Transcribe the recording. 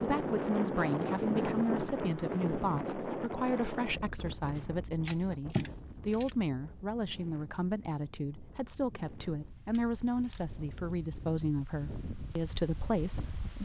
The backwoodsman's brain, having become the recipient of new thoughts, required a fresh exercise of its ingenuity. The old mare, relishing the recumbent attitude, had still kept to it, and there was no necessity for redisposing of her. As to the place,